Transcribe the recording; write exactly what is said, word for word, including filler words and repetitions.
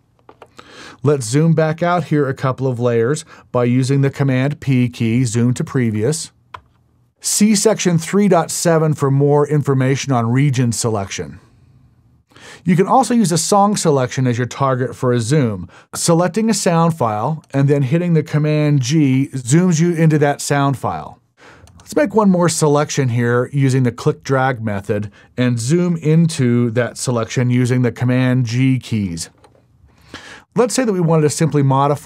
Let's zoom back out here a couple of layers by using the Command P key, zoom to previous. See section three point seven for more information on region selection. You can also use a song selection as your target for a zoom. Selecting a sound file and then hitting the Command G zooms you into that sound file. Let's make one more selection here using the click drag method and zoom into that selection using the Command G keys. Let's say that we wanted to simply modify